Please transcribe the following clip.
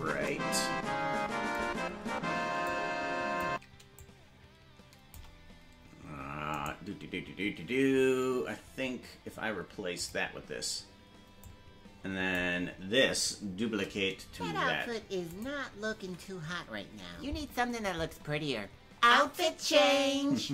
Right. I think if I replace that with this, and then this duplicate to that. That outfit is not looking too hot right now. You need something that looks prettier. Outfit change!